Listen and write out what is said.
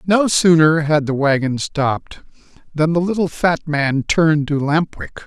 No sooner had the wagon stopped than the little fat man turned to Lampwick.